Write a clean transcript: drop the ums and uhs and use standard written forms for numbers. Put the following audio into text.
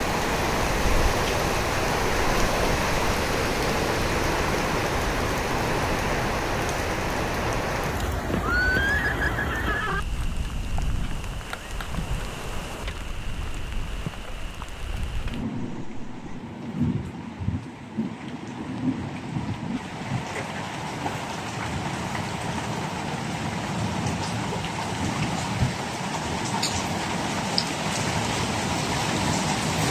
(no speech)